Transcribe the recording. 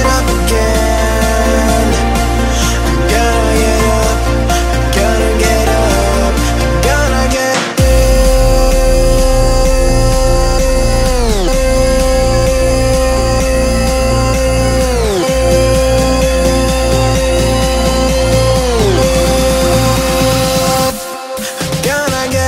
up again. I'm gonna get up, I'm gonna get up, I'm gonna get